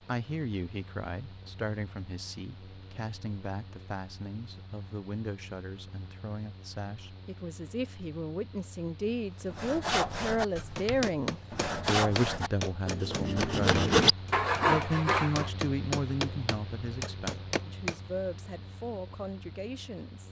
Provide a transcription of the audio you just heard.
"I hear you!" he cried, starting from his seat, casting back the fastenings of the window-shutters and throwing up the sash. It was as if he were witnessing deeds of wilful, perilous daring. "Oh, I wish the devil had this woman!" cried Arthur. "Love him too much to eat more than you can help at his expense." Whose verbs had 4 conjugations.